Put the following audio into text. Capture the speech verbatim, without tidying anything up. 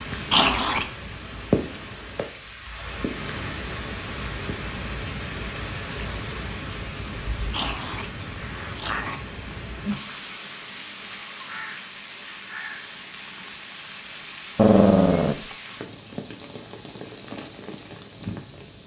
(no speech)